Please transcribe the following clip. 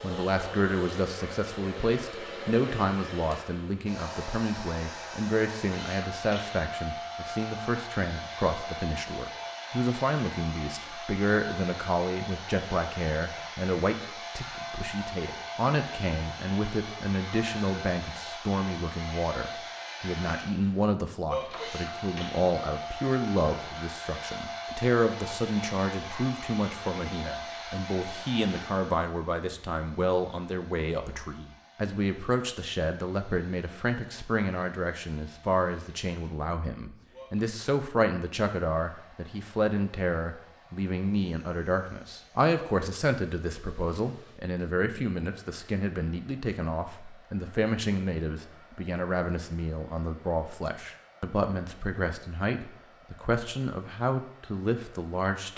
When the last girder was thus successfully placed, no time was lost in linking up the permanent way, and very soon I had the satisfaction of seeing the first tram cross the finished work. He was a fine-looking beast, bigger than a collie, with jet-black hair and a white-tipped bushy tail. On it came, and with it an additional bank of stormy-looking water. He had not eaten one of the flock, but had killed them all out of pure love of destruction. The terror of the sudden charge had proved too much for Mahina, and both he and the carbine were by this time well on their way up a tree. As we approached the shed, the leopard made a frantic spring in our direction as far as the chain would allow him, and this so frightened the chukadar that he fled in terror, leaving me in utter darkness. I, of course, assented to this proposal, and in a very few minutes the skin had been neatly taken off, and the famishing natives began a ravenous meal on the raw flesh. Abutments progressed in height. The question of how to lift the large